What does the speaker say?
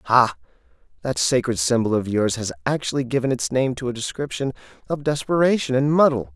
Ha! That sacred symbol of yours has actually given its name to a description of desperation and muddle.